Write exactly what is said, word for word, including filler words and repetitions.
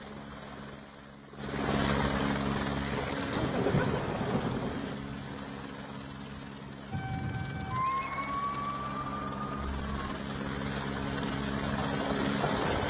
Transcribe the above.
(no speech)